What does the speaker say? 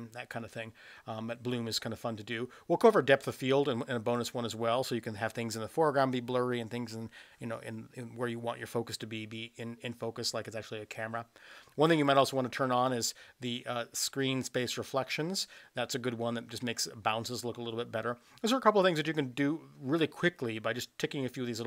that kind of thing. At Bloom is kind of fun to do. We'll cover depth of field in a bonus one as well, so you can have things in the foreground be blurry and things in, you know, in where you want your focus to be in focus, like it's actually a camera. One thing you might also want to turn on is the screen space reflections. That's a good one that just makes bounces look a little bit better. Those are a couple of things that you can do really quickly by just ticking a few of these little